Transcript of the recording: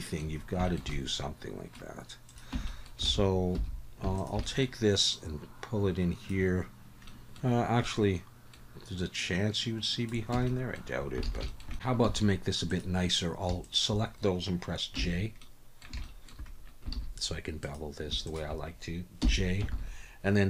thing, you've got to do something like that. So I'll take this and pull it in here. Actually, there's a chance you would see behind there. I doubt it, but how about to make this a bit nicer, I'll select those and press J. So I can bevel this the way I like to. J. And then